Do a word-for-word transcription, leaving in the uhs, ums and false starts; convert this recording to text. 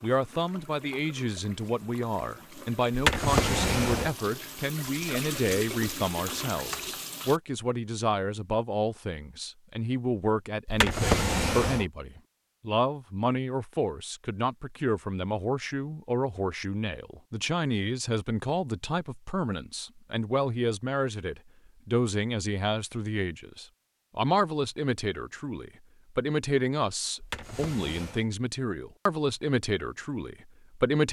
We are thumbed by the ages into what we are, and by no conscious inward effort can we in a day re-thumb ourselves. Work is what he desires above all things, and he will work at anything, for anybody. Love, money, or force could not procure from them a horseshoe or a horseshoe nail. The Chinese has been called the type of permanence, and well he has merited it, dozing as he has through the ages. A marvelous imitator, truly, but imitating us only in things material. Marvelous imitator, truly, but imitating